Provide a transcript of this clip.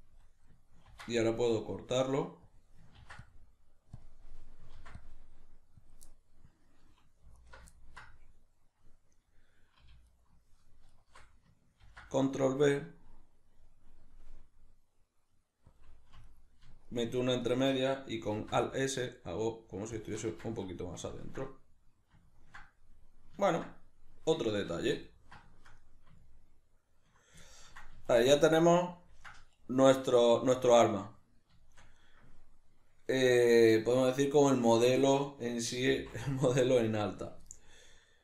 Y ahora puedo cortarlo. Control V. Meto una entre medias y con Alt S hago como si estuviese un poquito más adentro. Bueno, otro detalle. Ahí ya tenemos nuestro arma. Podemos decir como el modelo en sí, el modelo en alta.